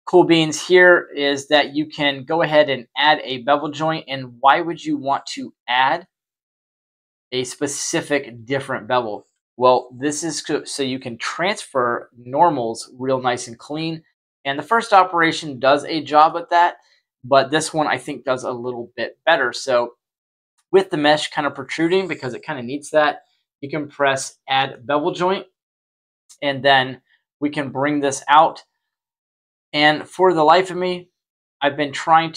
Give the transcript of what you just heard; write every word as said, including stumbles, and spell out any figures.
cool beans here is that you can go ahead and add a bevel joint. And why would you want to add a specific different bevel? Well, this is so you can transfer normals real nice and clean. And the first operation does a job at that, but this one I think does a little bit better. So with the mesh kind of protruding, because it kind of needs that, you can press add bevel joint, and then we can bring this out. And for the life of me, I've been trying